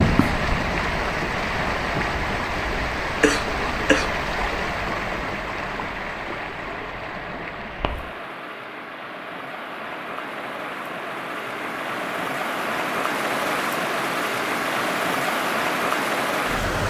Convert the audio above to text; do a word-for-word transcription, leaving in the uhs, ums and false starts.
(no speech)